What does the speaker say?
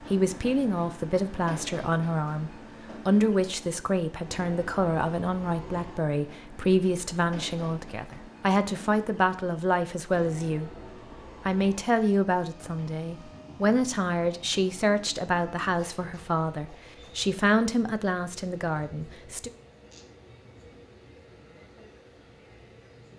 He was peeling off the bit of plaster on her arm, under which the scrape had turned the colour of an unripe blackberry previous to vanishing altogether. I had to fight the battle of life as well as you. I may tell you about it some day. When attired, she searched about the house for her father. She found him at last in the garden,